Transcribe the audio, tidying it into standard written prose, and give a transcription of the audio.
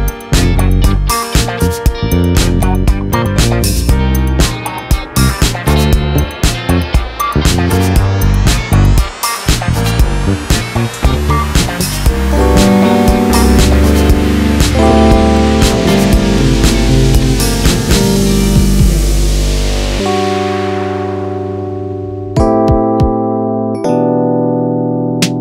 (no speech)